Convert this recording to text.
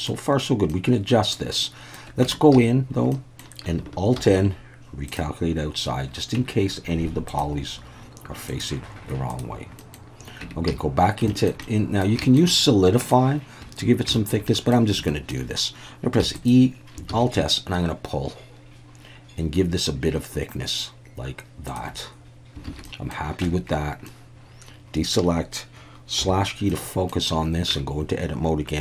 So far, so good. We can adjust this. Let's go in, though, and Alt-N, recalculate outside, just in case any of the polys are facing the wrong way. Okay, go back into, now you can use Solidify to give it some thickness, but I'm just going to do this. I'm going to press E, Alt-S, and I'm going to pull and give this a bit of thickness like that. I'm happy with that. Deselect, / key to focus on this and go into edit mode again.